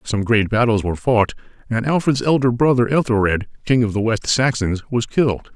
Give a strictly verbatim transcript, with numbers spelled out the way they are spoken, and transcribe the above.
Some great battles were fought, and Alfred's elder brother Ethelred, king of the West Saxons, was killed.